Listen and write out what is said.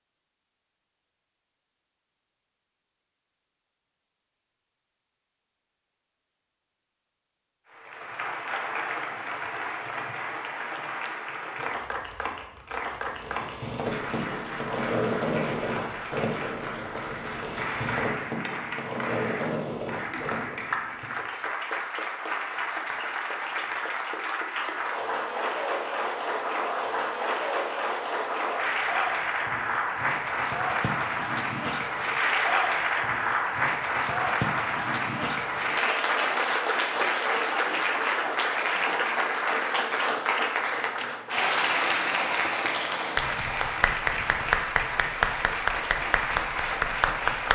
(no speech)